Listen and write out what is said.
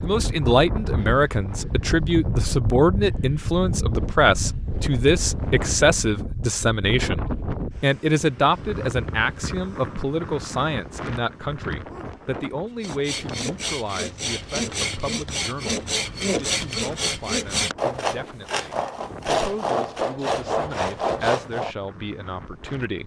The most enlightened Americans attribute the subordinate influence of the press to this excessive dissemination, and it is adopted as an axiom of political science in that country that the only way to neutralize the effects of public journals is to multiply them indefinitely. Proposals we will disseminate as there shall be an opportunity.